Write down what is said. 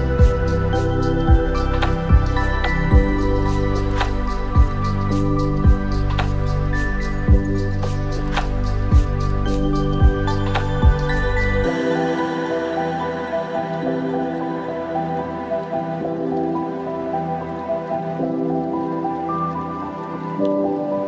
(no speech)